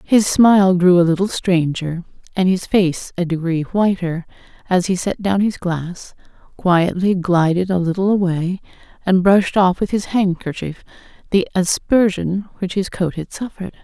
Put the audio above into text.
His smile grew a little stranger, and his face a degree whiter, as he set down his glass, quietly glided a little away, and brushed off with his handkerchief the aspersion which his coat had suffered.